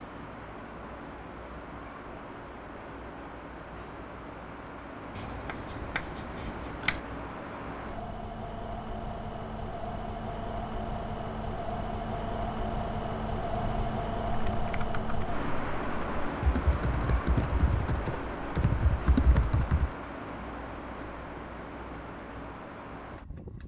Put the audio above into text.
(no speech)